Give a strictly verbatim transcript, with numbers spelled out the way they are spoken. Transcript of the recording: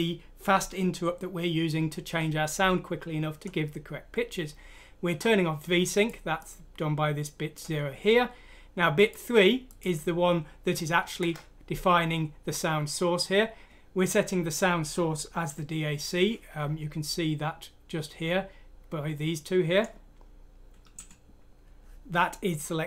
the fast interrupt that we're using to change our sound quickly enough to give the correct pitches. We're turning off VSync, that's done by this bit zero here. Now bit three is the one that is actually defining the sound source here. We're setting the sound source as the D A C. Um, you can see that just here by these two here. That is selected